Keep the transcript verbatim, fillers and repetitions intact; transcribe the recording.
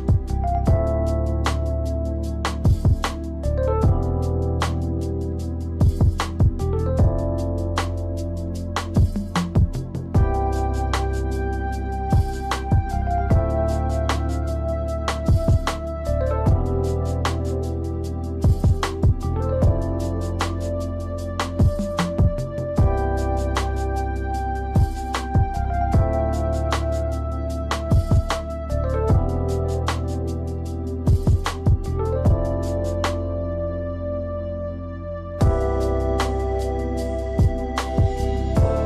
(no speech)